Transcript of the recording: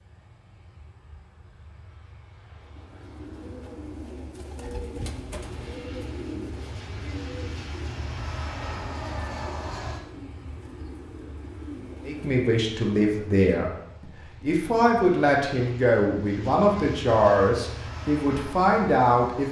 Make me wish to live there. If I would let him go with one of the jars, he would find out if